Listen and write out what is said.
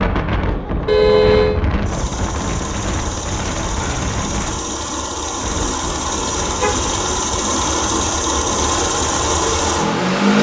(no speech)